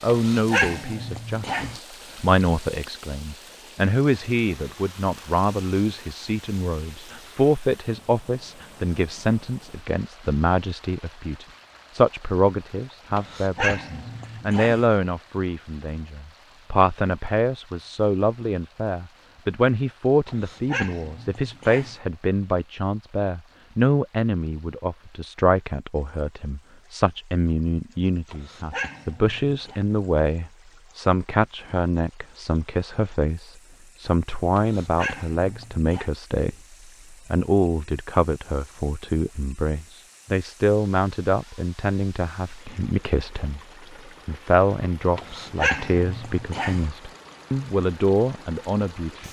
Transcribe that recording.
"O noble piece of justice," mine author exclaims, "and who is he that would not rather lose his seat and robes, forfeit his office, than give sentence against the majesty of beauty? Such prerogatives have fair persons, and they alone are free from danger. Parthenopaeus was so lovely and fair, that when he fought in the Theban wars, if his face had been by chance bare, no enemy would offer to strike at or hurt him. Such immunities hath the bushes in the way, some catch her neck, some kiss her face, some twine about her legs to make her stay, and all did covet her for to embrace. They still mounted up, intending to have kissed him, and fell in drops like tears because they missed. Will adore and honor beauty,